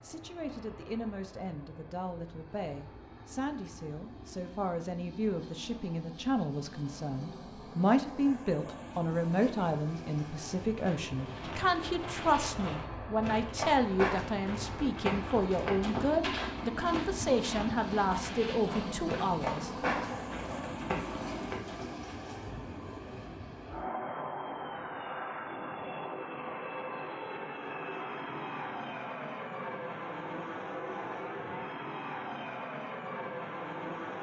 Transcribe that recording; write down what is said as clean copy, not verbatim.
Situated at the innermost end of a dull little bay, Sandyseal, so far as any view of the shipping in the Channel was concerned, might have been built on a remote island in the Pacific Ocean. Can't you trust me when I tell you that I am speaking for your own good? The conversation had lasted over 2 hours.